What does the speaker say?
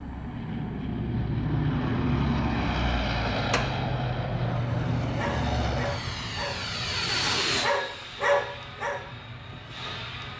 (no speech)